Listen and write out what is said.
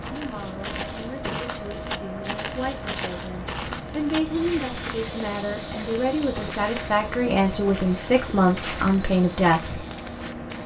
Meanwhile, he went to his room with his wife and children, then bade him investigate the matter and be ready with a satisfactory answer within 6 months on pain of death.